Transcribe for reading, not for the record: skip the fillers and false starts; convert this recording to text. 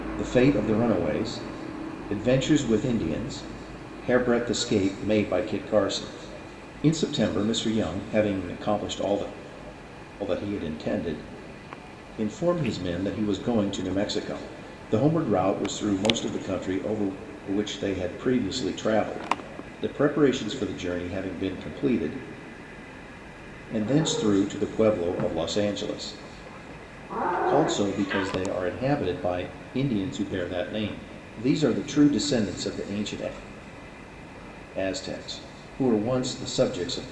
The Fate of the Runaways, Adventures with Indians, Hairbreadth Escape made by Kit Carson. In September, Mr. Young, having accomplished all that he had intended, informed his men that he was going to New Mexico. The homeward route was through most of the country over which they had previously traveled. The preparations for the journey having been completed, and thence through to the Pueblo of Los Angeles, called so because they are inhabited by Indians who bear that name. These are the true descendants of the ancient Aztecs, who were once the subjects of